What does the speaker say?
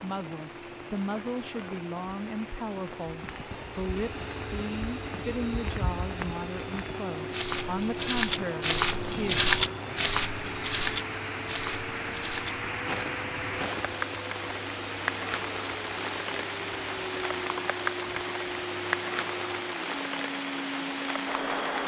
MUZZLE. The muzzle should be long and powerful, the lips clean, fitting the jaws moderately close. On the contrary, his